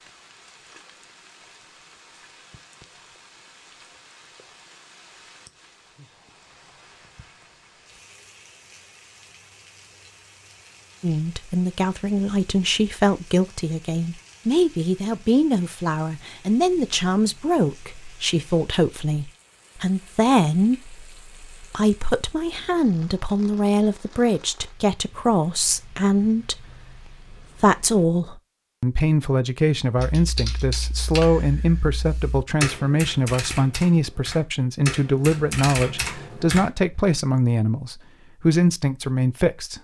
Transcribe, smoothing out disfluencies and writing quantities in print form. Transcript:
And in the gathering light, and she felt guilty again. Maybe there'll be no flower, and then the charm's broke, she thought hopefully. And then I put my hand upon the rail of the bridge to get across, and that's all. Painful education of our instinct, this slow and imperceptible transformation of our spontaneous perceptions into deliberate knowledge, does not take place among the animals, whose instincts remain fixed,